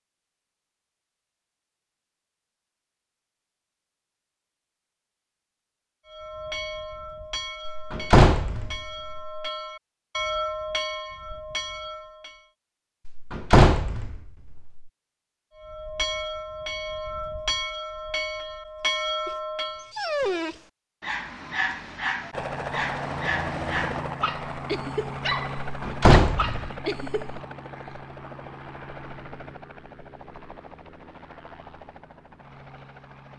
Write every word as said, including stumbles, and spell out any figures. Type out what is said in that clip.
(no speech)